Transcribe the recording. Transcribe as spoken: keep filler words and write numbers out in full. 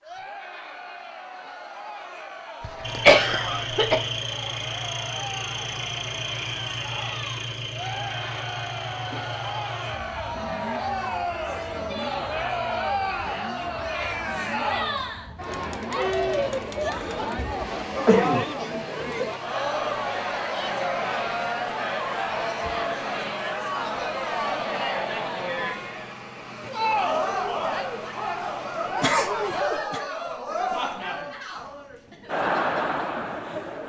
(no speech)